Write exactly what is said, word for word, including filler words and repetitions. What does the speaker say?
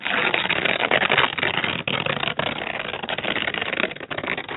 (no speech)